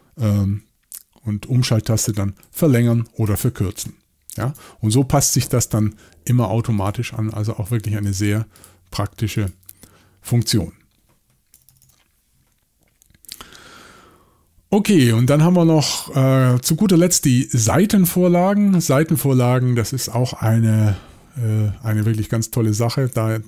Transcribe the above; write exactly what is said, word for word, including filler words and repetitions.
ähm, und Umschalttaste dann verlängern oder verkürzen. Ja? Und so passt sich das dann immer automatisch an, also auch wirklich eine sehr praktische Funktion. Okay, und dann haben wir noch äh, zu guter Letzt die Seitenvorlagen. Seitenvorlagen, das ist auch eine, äh, eine wirklich ganz tolle Sache. Da